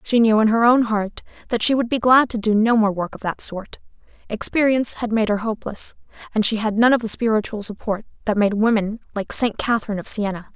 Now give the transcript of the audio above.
She knew in her own heart that she would be glad to do no more work of that sort. Experience had made her hopeless, and she had none of the spiritual support that made women like St. Catherine of Siena.